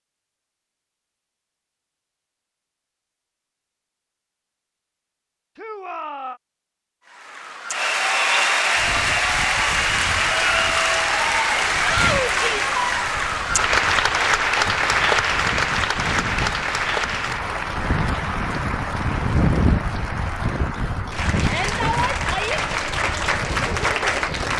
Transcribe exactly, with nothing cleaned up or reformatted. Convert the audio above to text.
Tua!